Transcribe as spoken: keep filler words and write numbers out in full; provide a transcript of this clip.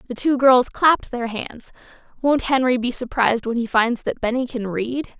The two girls clapped their hands. Won't Henry be surprised when he finds that Benny can read?